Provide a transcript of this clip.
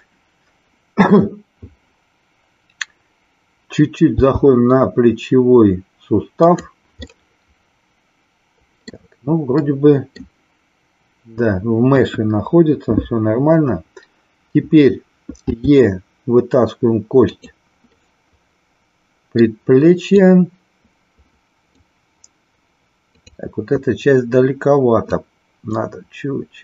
Чуть-чуть заходим на плечевой сустав. Ну, вроде бы, да, в меше находится, все нормально. Теперь вытаскиваем кость предплечья. Так, вот эта часть далековато. Надо чуть-чуть.